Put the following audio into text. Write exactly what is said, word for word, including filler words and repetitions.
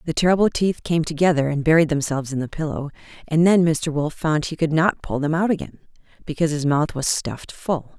The terrible teeth came together and buried themselves in the pillow, and then Mister Wolf found he could not pull them out again, because his mouth was stuffed full.